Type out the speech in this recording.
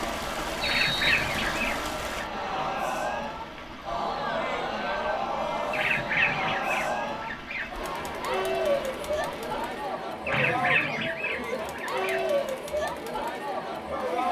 (no speech)